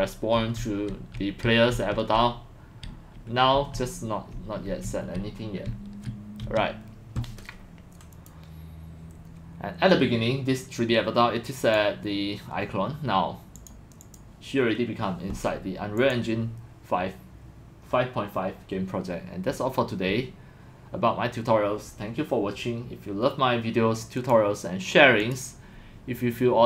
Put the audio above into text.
Respond to the player's avatar. Now just not yet set anything yet. Right. And at the beginning, this 3D avatar, it is at the icon. Now she already become inside the Unreal Engine 5.5 game project. And that's all for today about my tutorials. Thank you for watching. If you love my videos, tutorials and sharings, if you feel